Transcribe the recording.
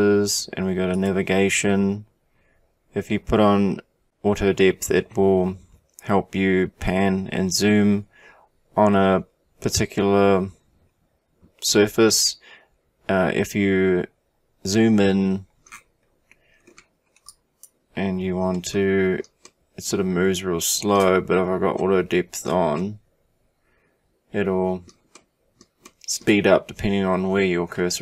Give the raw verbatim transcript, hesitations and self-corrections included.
and we go to navigation. If you put on auto depth, it will help you pan and zoom on a particular surface. Uh, if you zoom in and you want to, it sort of moves real slow, but if I've got auto depth on, it'll speed up depending on where your cursor